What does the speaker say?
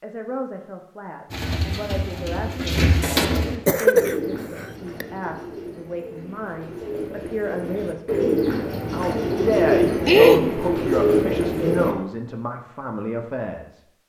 As I rose, I fell flat, and what I did thereafter to ask the waking mind appear unrealistic. How dare you poke your officious nose into my family affairs?